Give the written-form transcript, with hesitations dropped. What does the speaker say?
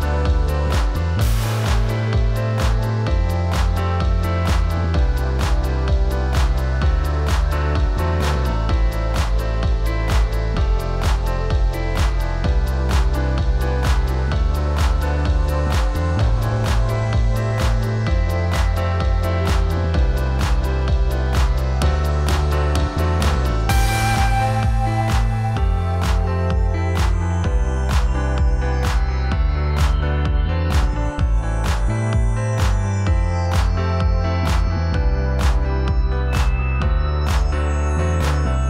(no speech)